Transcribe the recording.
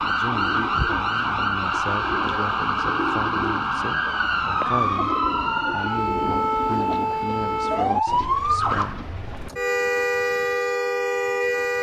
Generally, I myself, the weapons of fighting music, or fighting, I mean not nervous ferocity, sweat.